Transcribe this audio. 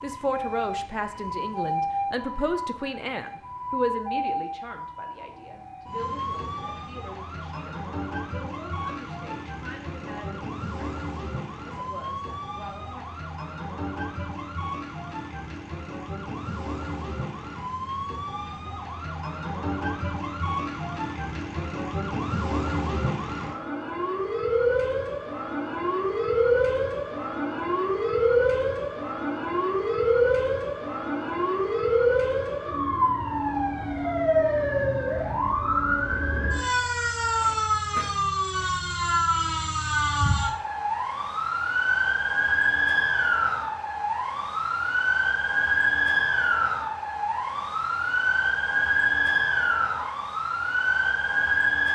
This Fort Roche passed into England and proposed to Queen Anne, who was immediately charmed by the idea to build his own theatre with